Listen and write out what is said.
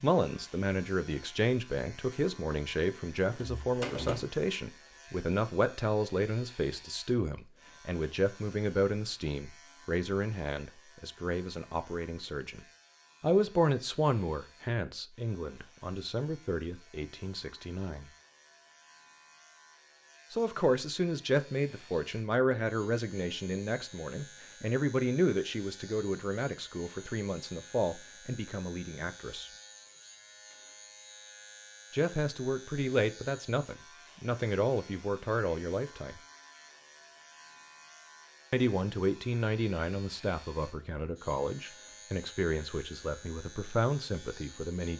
Mullins, the manager of the Exchange Bank, took his morning shave from Jeff as a form of resuscitation, with enough wet towels laid on his face to stew him, and with Jeff moving about in the steam, razor in hand, as grave as an operating surgeon. I was born at Swanmoor, Hants, England, on December 30th, 1869. So of course, as soon as Jeff made the fortune, Myra had her resignation in next morning, and everybody knew that she was to go to a dramatic school for 3 months in the fall and become a leading actress. Jeff has to work pretty late, but that's nothing. Nothing at all if you've worked hard all your lifetime. 1891 to 1899 on the staff of Upper Canada College, an experience which has left me with a profound sympathy for the many